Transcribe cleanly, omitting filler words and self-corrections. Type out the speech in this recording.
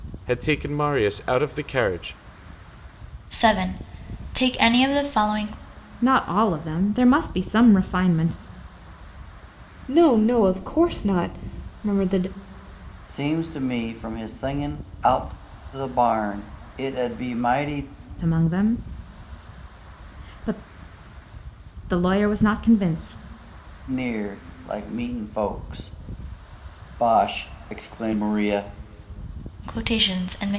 had taken Marius out of the carriage. 7. Take any of the following. Not all of them. There must be some refinement. No, of course not, murmured the Seems to me from his singing out to the barn, it'd be mighty among them. But the lawyer was not convinced. Near, like meeting folks. Bosh, exclaimed Maria. Quotations and